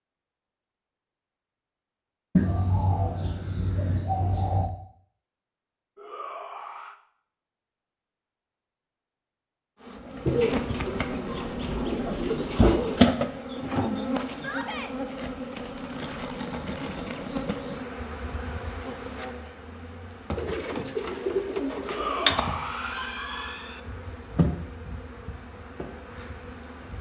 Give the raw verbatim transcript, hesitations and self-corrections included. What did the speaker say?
(no speech)